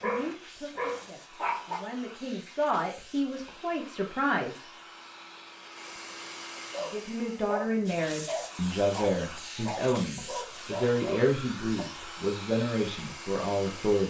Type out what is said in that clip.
The youth took the stick, and when the king saw it he was quite surprised. "Give him his daughter in marriage." And Javert, his element, the very air he breathed, was veneration for all authority.